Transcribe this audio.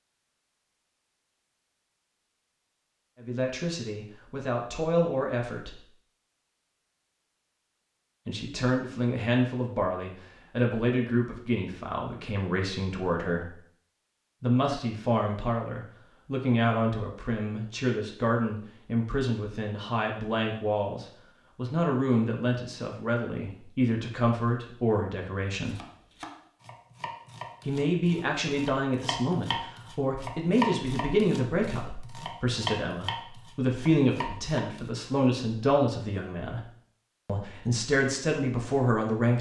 Of electricity without toil or effort. And she turned to fling a handful of barley at a belated group of guinea fowl that came racing toward her. The musty farm parlor, looking out onto a prim, cheerless garden imprisoned within high blank walls, was not a room that lent itself readily either to comfort or decoration. "He may be actually dying at this moment, or it may just be the beginning of the breakup," persisted Emma, with a feeling of contempt for the slowness and dullness of the young man, and stared steadily before her on the ranks